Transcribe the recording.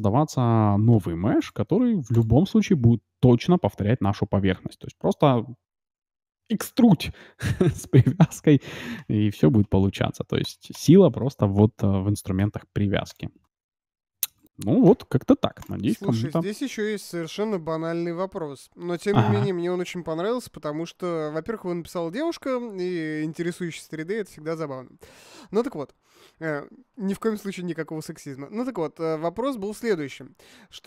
создаваться новый меш, который в любом случае будет точно повторять нашу поверхность. То есть просто экструдь с привязкой, и все будет получаться. То есть сила просто вот в инструментах привязки. Ну вот, как-то так. Надеюсь, слушай, здесь еще есть совершенно банальный вопрос. Но, тем не менее, мне он очень понравился, потому что, во-первых, его написала девушка, и интересующаяся 3D — это всегда забавно. Ну так вот, ни в коем случае никакого сексизма. Ну так вот, вопрос был в следующем.